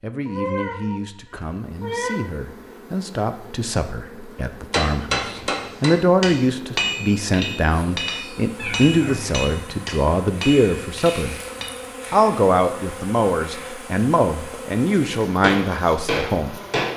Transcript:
Every evening he used to come and see her and stop to supper at the farmhouse. And the daughter used to be sent down into the cellar to draw the beer for supper. "I'll go out with the mowers and mow, and you shall mind the house at home."